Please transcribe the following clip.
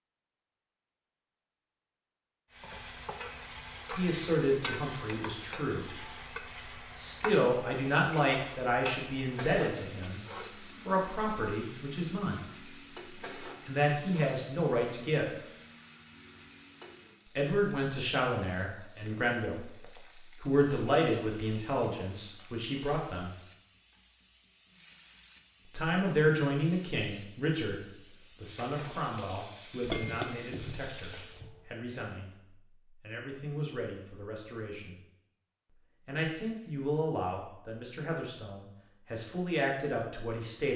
He asserted to Humphrey was true. Still, I do not like that I should be indebted to him for a property which is mine, and that he has no right to give. Edward went to Challoner and Granville, who were delighted with the intelligence which he brought them. The time of their joining the king, Richard, the son of Cromwell, who had been nominated protector, had resigned, and everything was ready for the restoration. And I think you will allow that Mr. Heatherstone has fully acted up to what he stated